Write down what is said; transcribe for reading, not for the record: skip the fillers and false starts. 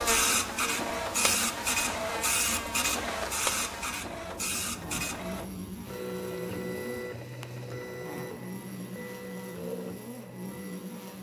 (no speech)